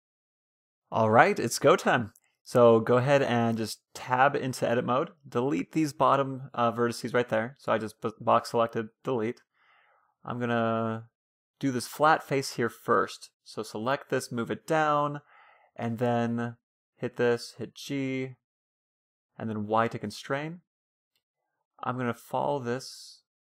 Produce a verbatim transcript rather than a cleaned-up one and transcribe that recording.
All right, it's go time. So go ahead and just tab into edit mode. Delete these bottom uh, vertices right there. So I just box selected, delete. I'm gonna do this flat face here first. So select this, move it down, and then hit this, hit G, and then Y to constrain. I'm gonna follow this